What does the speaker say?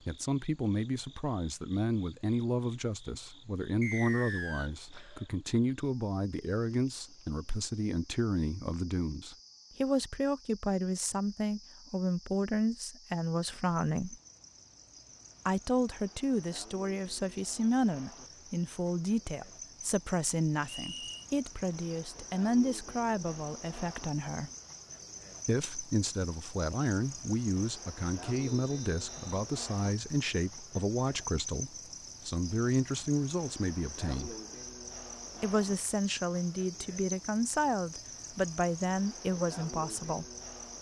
Yet some people may be surprised that men with any love of justice, whether inborn or otherwise, could continue to abide the arrogance and rapacity and tyranny of the Dunes. He was preoccupied with something of importance and was frowning. I told her too the story of Sofia Semyonovna in full detail, suppressing nothing. It produced an indescribable effect on her. If, instead of a flat iron, we use a concave metal disc about the size and shape of a watch crystal, some very interesting results may be obtained. It was essential indeed to be reconciled, but by then it was impossible.